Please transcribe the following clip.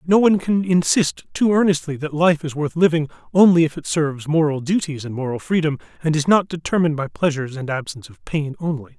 No one can insist too earnestly that life is worth living only if it serves moral duties and moral freedom, and is not determined by pleasures and absence of pain only.